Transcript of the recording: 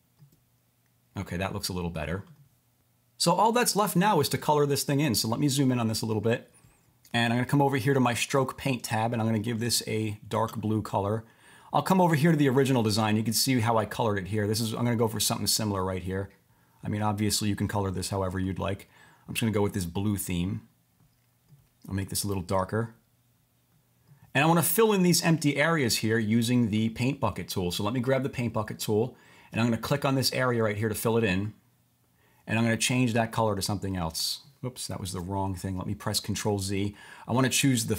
Okay, that looks a little better. So all that's left now is to color this thing in. So let me zoom in on this a little bit. And I'm gonna come over here to my stroke paint tab and I'm gonna give this a dark blue color. I'll come over here to the original design. You can see how I colored it here. I'm gonna go for something similar right here. I mean, obviously you can color this however you'd like. I'm just gonna go with this blue theme. I'll make this a little darker. And I wanna fill in these empty areas here using the paint bucket tool. So let me grab the paint bucket tool and I'm gonna click on this area right here to fill it in. And I'm gonna change that color to something else. Oops, that was the wrong thing. Let me press Control Z. I wanna choose the